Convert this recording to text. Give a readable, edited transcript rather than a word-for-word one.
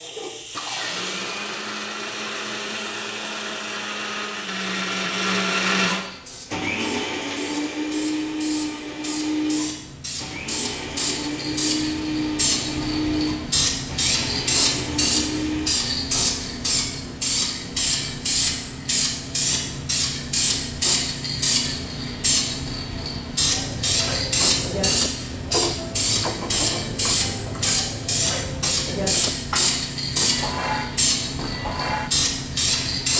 Yes.